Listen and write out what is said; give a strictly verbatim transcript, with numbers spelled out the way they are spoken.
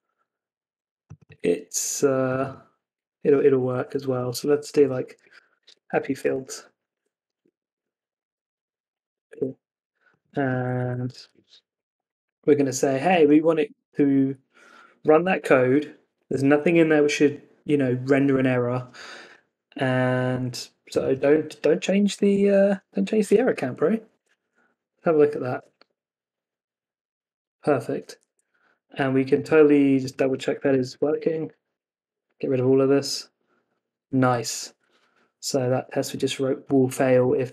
it's uh, it'll it'll work as well. So let's do like happy fields. Cool. And we're going to say, hey, we want it to run that code. There's nothing in there which should, you know, render an error. And so don't don't change the uh, don't change the error count, bro. Have a look at that. Perfect. And we can totally just double check that is working. Get rid of all of this. Nice. So that test we just wrote will fail if